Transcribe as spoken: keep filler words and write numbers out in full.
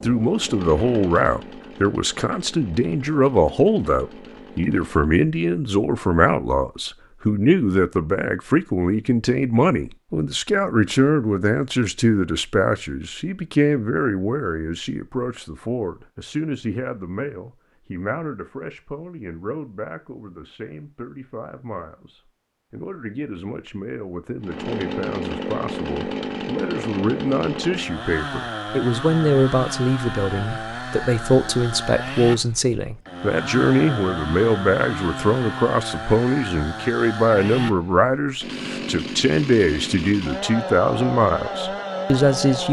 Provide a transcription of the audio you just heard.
Through most of the whole route, there was constant danger of a holdup, either from Indians or from outlaws, who knew that the bag frequently contained money. When the scout returned with answers to the dispatchers, he became very wary as he approached the ford. As soon as he had the mail, he mounted a fresh pony and rode back over the same thirty-five miles. In order to get as much mail within the twenty pounds as possible, letters were written on tissue paper. It was when they were about to leave the building that they thought to inspect walls and ceiling. That journey, where the mail bags were thrown across the ponies and carried by a number of riders, took ten days to do the two thousand miles. As is